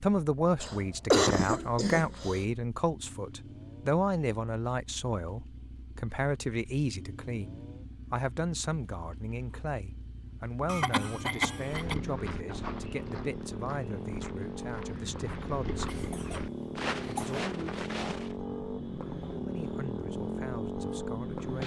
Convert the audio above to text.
Some of the worst weeds to get out are goutweed and coltsfoot. Though I live on a light soil, comparatively easy to clean, I have done some gardening in clay, and well know what a despairing job it is to get the bits of either of these roots out of the stiff clods. It is all many hundreds or thousands of scarlet geraniums